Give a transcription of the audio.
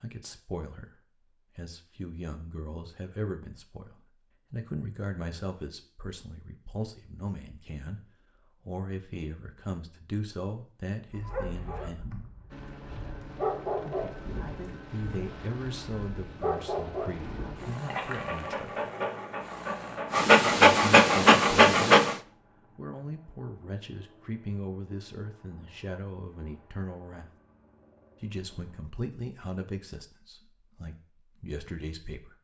I could spoil her, as few young girls have ever been spoiled. And I couldn't regard myself as personally repulsive. No man can. Or if he ever comes to do so, that is the end of him. Be they ever so diverse and creative, cannot threaten each other. We're only poor wretches creeping over this earth in the shadow of an eternal wrath. She just went completely out of existence, like yesterday's paper.